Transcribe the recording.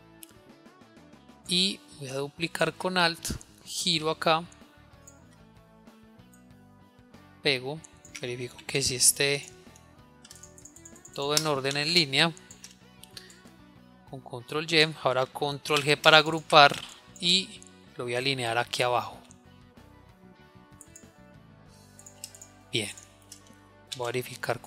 y voy a duplicar con Alt, giro acá, pego, verifico que si esté todo en orden en línea, con Control Y, ahora Control G para agrupar y lo voy a alinear aquí abajo. Bien, voy a verificar